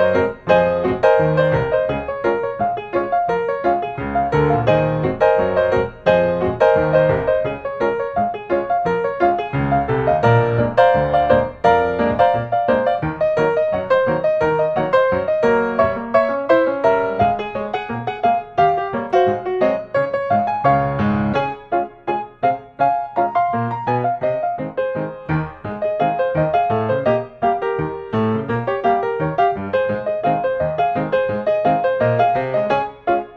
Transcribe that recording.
(no speech)